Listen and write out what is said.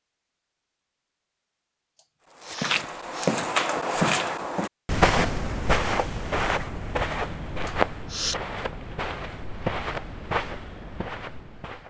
(no speech)